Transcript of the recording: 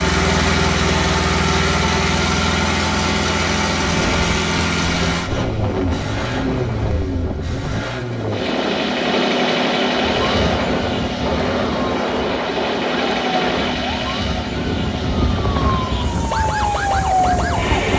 (no speech)